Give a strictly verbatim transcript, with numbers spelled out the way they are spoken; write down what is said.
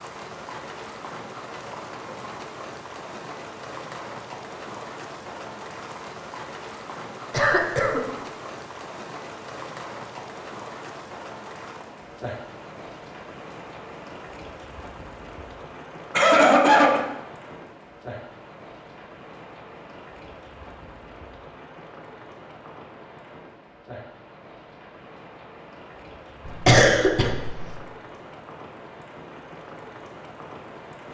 (no speech)